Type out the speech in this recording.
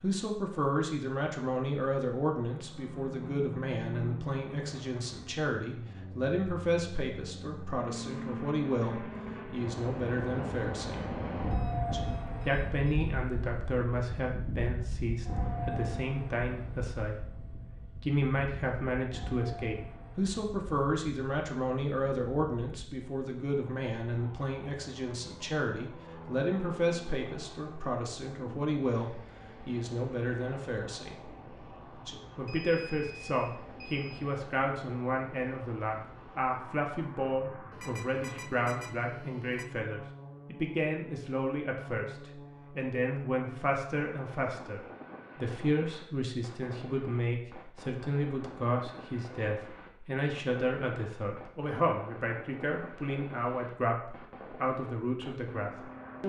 Whoso prefers either matrimony or other ordinance before the good of man and the plain exigence of charity, let him profess Papist or Protestant or what he will, he is no better than a Pharisee. Jack Penny and the doctor must have been seized at the same time as I. Jimmy might have managed to escape. Whoso prefers either matrimony or other ordinance before the good of man and the plain exigence of charity, let him profess Papist or Protestant or what he will, he is no better than a Pharisee. When Peter first saw him, he was crouched on one end of the log, a fluffy ball of reddish-brown, black and gray feathers. It began slowly at first, and then went faster and faster. The fierce resistance he would make certainly would cause his death, and I shudder at the thought. "Over home," replied Tricker, pulling a white grub out of the roots of the grass.